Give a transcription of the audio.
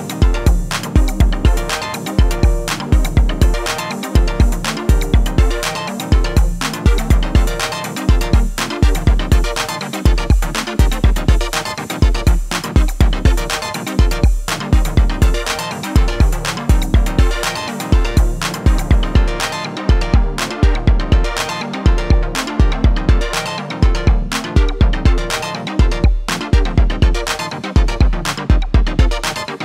(no speech)